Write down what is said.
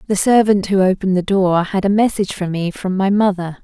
The servant who opened the door had a message for me from my mother.